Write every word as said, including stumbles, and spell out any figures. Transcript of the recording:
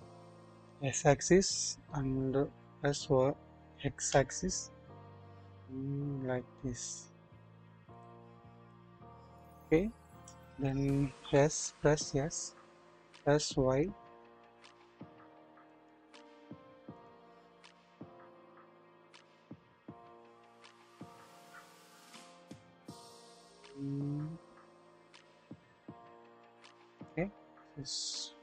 x-axis and as well x-axis mm, like this. Okay, then yes, press yes, press Y. Mm. Okay, this